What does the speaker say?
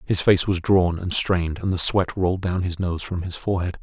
His face was drawn and strained, and the sweat rolled down his nose from his forehead.